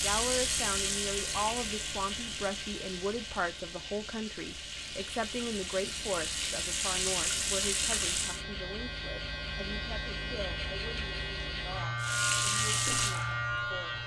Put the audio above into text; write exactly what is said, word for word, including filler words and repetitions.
Galar is found in nearly all of the swampy, brushy, and wooded parts of the whole country, excepting in the great forests of the far north, where his cousin Tuffy the Lynx lived, and he kept his tail a wooden and dog, and he was taken up.